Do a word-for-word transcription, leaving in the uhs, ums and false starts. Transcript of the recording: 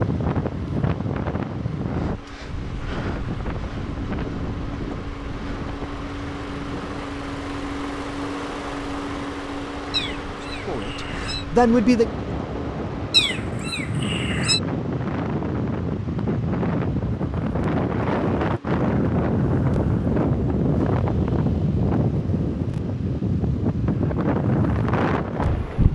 Then would be the...